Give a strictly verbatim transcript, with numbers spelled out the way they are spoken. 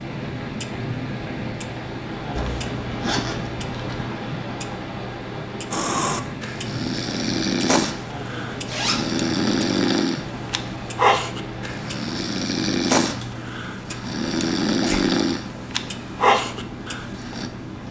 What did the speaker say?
(no speech)